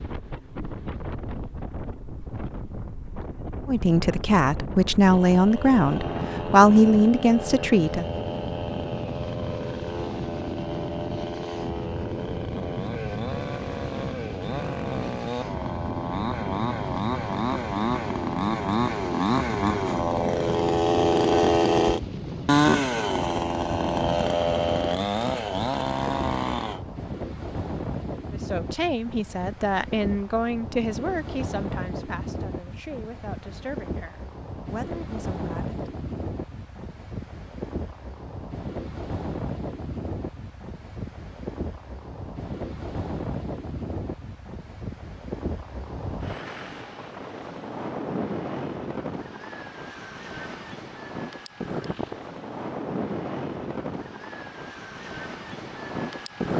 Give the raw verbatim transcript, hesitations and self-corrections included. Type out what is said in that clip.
pointing to the cat, which now lay on the ground, while he leaned against a tree to so tame, he said, that in going to his work he sometimes passed under the tree without disturbing her. Whether it was a rabbit